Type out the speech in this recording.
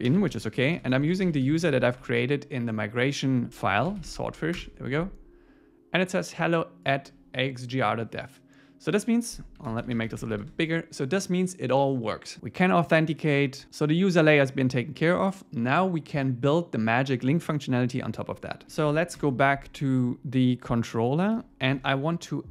in, which is okay. And I'm using the user that I've created in the migration file, Swordfish. There we go. And it says hello@axgr.dev. So this means, well, let me make this a little bit bigger. So this means it all works. We can authenticate. So the user layer has been taken care of. Now we can build the magic link functionality on top of that. So let's go back to the controller and I want to